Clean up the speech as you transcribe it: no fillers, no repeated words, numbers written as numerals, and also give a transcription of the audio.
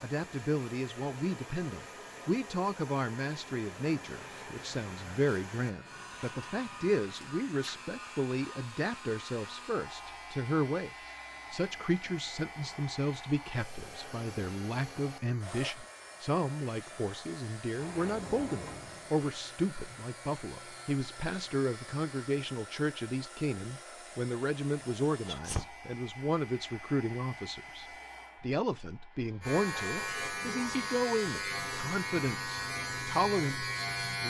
Adaptability is what we depend on. We talk of our mastery of nature, which sounds very grand, but the fact is we respectfully adapt ourselves first to her ways. Such creatures sentence themselves to be captives by their lack of ambition. Some, like horses and deer, were not bold enough, or were stupid like buffalo. He was pastor of the Congregational Church at East Canaan when the regiment was organized and was one of its recruiting officers. The elephant, being born to it, was easygoing, confident, tolerant,